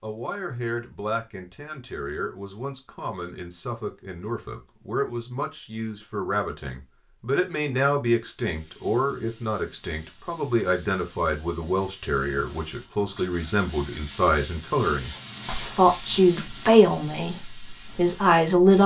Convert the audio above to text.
A wire-haired Black and Tan Terrier was once common in Suffolk and Norfolk, where it was much used for rabbiting, but it may now be extinct, or, if not extinct, probably identified with the Welsh Terrier, which it closely resembled in size and colouring. "Thought you'd fail me." His eyes lit